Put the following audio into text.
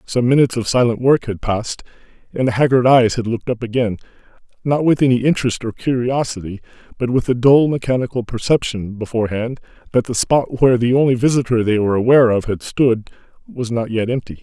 Some minutes of silent work had passed, and the haggard eyes had looked up again, not with any interest or curiosity, but with a dull mechanical perception beforehand that the spot where the only visitor they were aware of had stood was not yet empty.